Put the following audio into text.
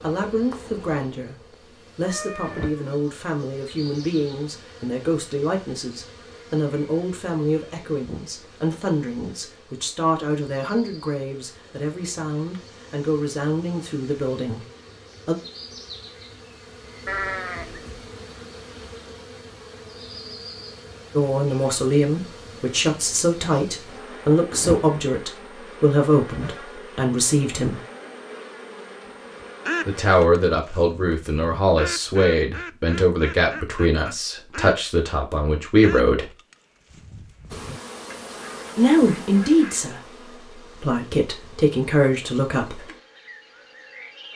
A labyrinth of grandeur, less the property of an old family of human beings and their ghostly likenesses, than of an old family of echoings and thunderings which start out of their 100 graves at every sound and go resounding through the building. Door in the mausoleum, which shuts so tight and looks so obdurate, will have opened and received him. The tower that upheld Ruth and Norhalis swayed, bent over the gap between us, touched the top on which we rode. No, indeed, sir, replied Kit, taking courage to look up.